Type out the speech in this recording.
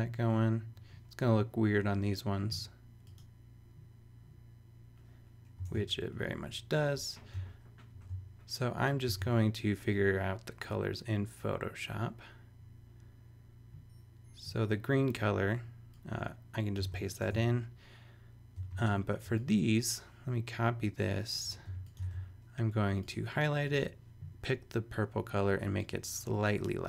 that going. It's going to look weird on these ones, which it very much does. So I'm just going to figure out the colors in Photoshop. So the green color, I can just paste that in. But for these, let me copy this. I'm going to highlight it, pick the purple color and make it slightly